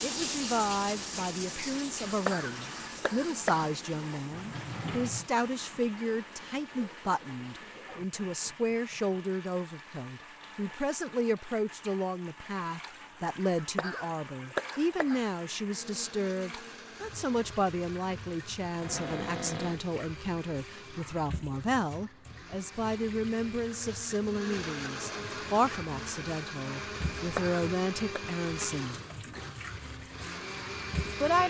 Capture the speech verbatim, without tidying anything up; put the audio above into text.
It was revived by the appearance of a ruddy, middle-sized young man, his stoutish figure tightly buttoned into a square-shouldered overcoat, who presently approached along the path that led to the arbor. Even now she was disturbed, not so much by the unlikely chance of an accidental encounter with Ralph Marvell, as by the remembrance of similar meetings, far from accidental, with her romantic Aronson. But I